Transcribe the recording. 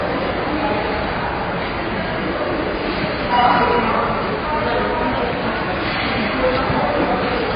(no speech)